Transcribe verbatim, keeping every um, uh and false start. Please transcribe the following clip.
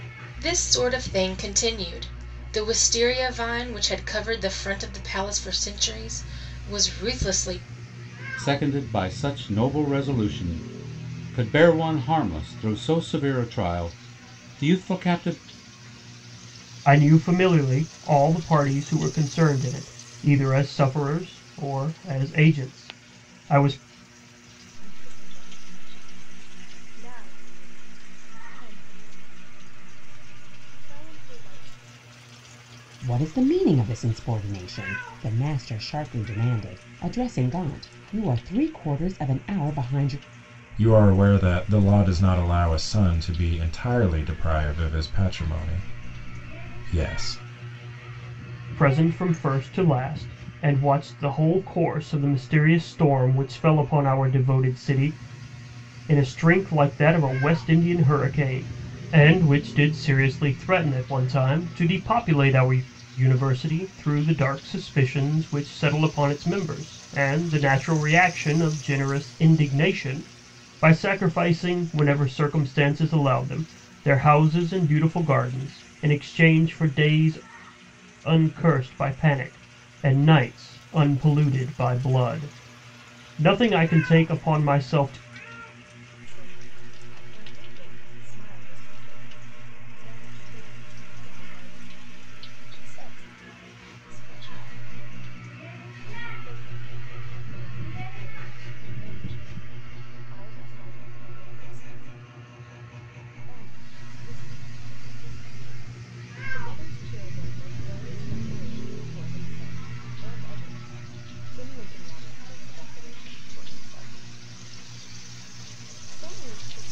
This sort of thing continued. The wisteria vine, which had covered the front of the palace for centuries, was ruthlessly seconded by such noble resolution, could bear one harmless through so severe a trial. The youthful captive I knew familiarly all the parties who were concerned in it, either as sufferers or as agents. I was What is the meaning of this insubordination? The master sharply demanded, addressing Gaunt. You are three quarters of an hour behind your... You are aware that the law does not allow a son to be entirely deprived of his patrimony. Yes. Present from first to last, and watched the whole course of the mysterious storm which fell upon our devoted city, in a strength like that of a West Indian hurricane, and which did seriously threaten at one time to depopulate our university through the dark suspicions which settled upon its members, and the natural reaction of generous indignation, by sacrificing, whenever circumstances allowed them, their houses and beautiful gardens, in exchange for days uncursed by panic, and nights unpolluted by blood. Nothing I can take upon myself to